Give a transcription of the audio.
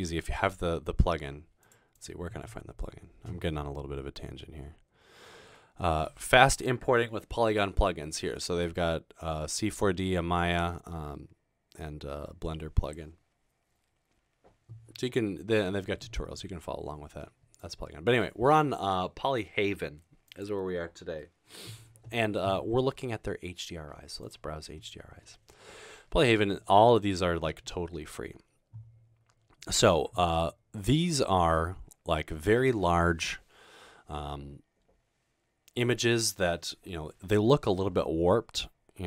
easy if you have the plugin. Let's see, where can I find the plugin? I'm getting on a little bit of a tangent here. Fast importing with Polygon plugins here. So they've got C4D, a Maya, and Blender plugin. So you can, and they've got tutorials. You can follow along with that. That's Polygon. But anyway, we're on Polyhaven is where we are today. And we're looking at their HDRIs. So let's browse HDRIs. Polyhaven, all of these are like totally free. So these are like very large images that, you know, they look a little bit warped.